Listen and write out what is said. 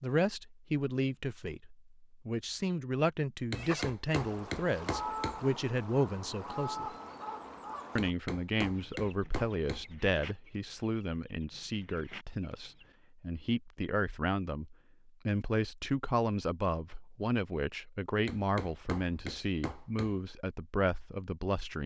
The rest he would leave to fate, which seemed reluctant to disentangle threads which it had woven so closely. Turning from the games over Peleus dead, he slew them in sea-girt Tinos, and heaped the earth round them, and placed 2 columns above, one of which, a great marvel for men to see, moves at the breath of the blustering